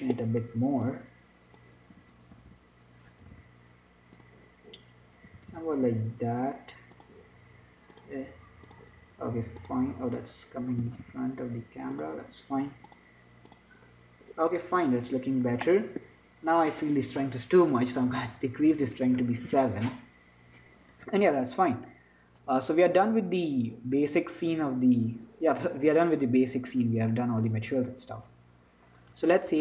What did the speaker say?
it a bit more, somewhere like that. Okay, fine. Oh, that's coming in front of the camera. That's fine. Okay, fine. That's looking better. Now I feel the strength is too much, so I'm going to decrease the strength to be 7. And yeah, that's fine. So we are done with the basic scene of the... Yeah, we are done with the basic scene. We have done all the materials and stuff. So let's see.